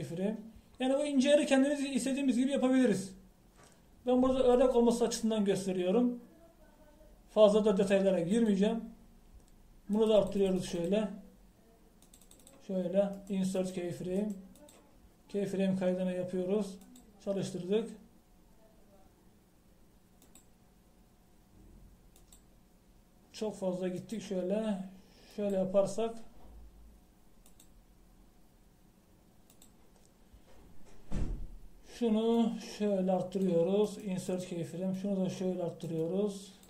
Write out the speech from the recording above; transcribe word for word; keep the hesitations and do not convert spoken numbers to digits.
frame. Yani bu ince yeri kendimiz istediğimiz gibi yapabiliriz. Ben burada örnek olması açısından gösteriyorum. Fazla da detaylara girmeyeceğim. Bunu da arttırıyoruz şöyle. Şöyle insert keyframe. Keyframe kaydını yapıyoruz. Çalıştırdık. Çok fazla gittik şöyle. Şöyle yaparsak şunu şöyle arttırıyoruz. Insert keyframe. Şunu da şöyle arttırıyoruz.